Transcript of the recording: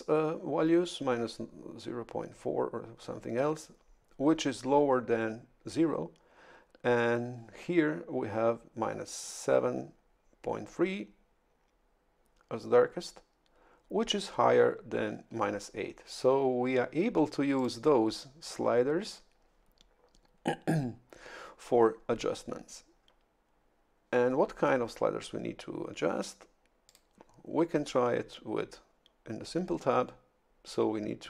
values, minus 0.4 or something else, which is lower than 0. And here we have minus 7.3 as darkest, which is higher than minus 8. So we are able to use those sliders for adjustments. And what kind of sliders we need to adjust? We can try it with in the Simple tab. So we need